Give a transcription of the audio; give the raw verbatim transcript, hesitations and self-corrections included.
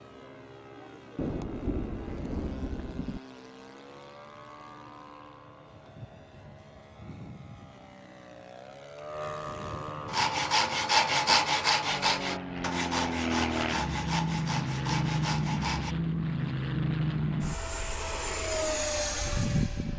(no speech)